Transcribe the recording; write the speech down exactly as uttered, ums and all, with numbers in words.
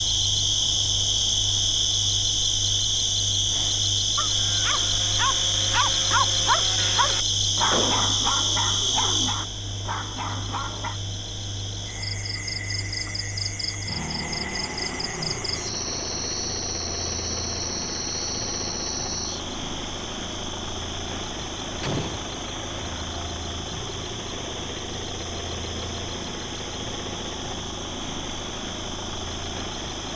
(no speech)